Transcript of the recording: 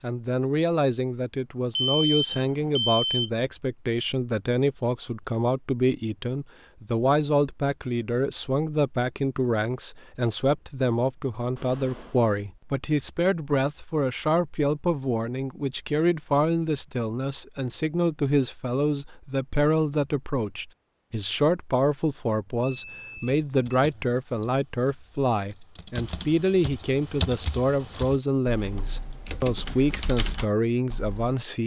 and then realizing that it was no use hanging about in the expectation that any fox would come out to be eaten, the wise old pack leader swung the pack into ranks and swept them off to hunt other quarry. But he spared breath for a sharp yelp of warning which carried far in the stillness and signaled to his fellows the peril that approached. His short, powerful forepaws made the dry turf and light turf fly, and speedily he came to the store of frozen lemmings. No squeaks and scurryings of unseen